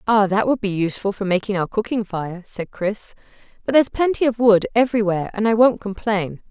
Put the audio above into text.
"Ah, that would be useful for making our cooking fire," said Chris. "But there's plenty of wood everywhere, and I won't complain."